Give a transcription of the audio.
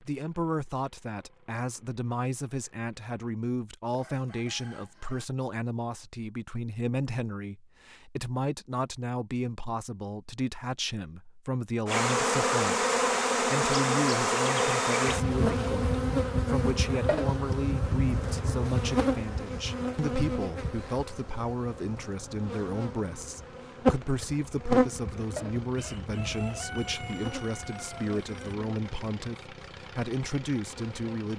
The Emperor thought that, as the demise of his aunt had removed all foundation of personal animosity between him and Henry, it might not now be impossible to detach him from the alliance of France and to renew his own confederacy with England, from which he had formerly reaped so much advantage. The people, who felt the power of interest in their own breasts, could perceive the purpose of those numerous inventions which the interested spirit of the Roman pontiff had introduced into religion.